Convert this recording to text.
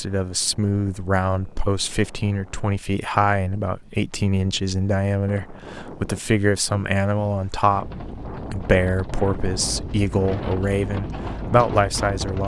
of a smooth round post 15 or 20 feet high and about 18 inches in diameter, with the figure of some animal on top: a bear, porpoise, eagle, or raven, about life size or larger.